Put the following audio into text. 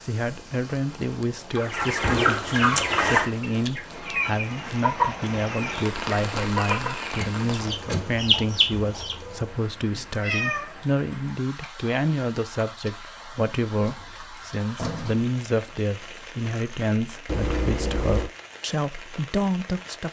She had ardently wished to assist me begin settling in, having not been able to apply her mind to the music or painting she was supposed to study, nor indeed to any other subject whatever, since the news of their inheritance had reached her. "So don't talk stuff